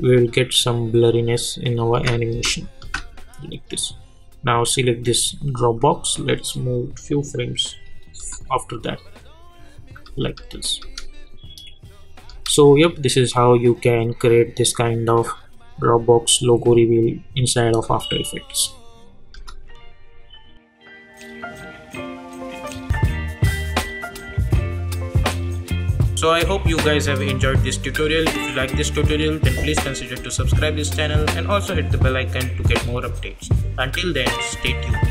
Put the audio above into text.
we will get some blurriness in our animation like this. Now select this drop box, let's move few frames after that like this. So yep, this is how you can create this kind of Dropbox logo reveal inside of After Effects. So I hope you guys have enjoyed this tutorial. If you like this tutorial, then please consider to subscribe this channel and also hit the bell icon to get more updates. Until then, stay tuned.